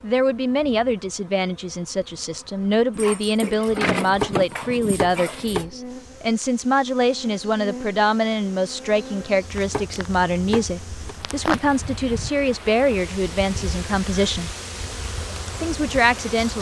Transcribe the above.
There would be many other disadvantages in such a system, notably the inability to modulate freely to other keys. And since modulation is one of the predominant and most striking characteristics of modern music, this would constitute a serious barrier to advances in composition. Things which are accidental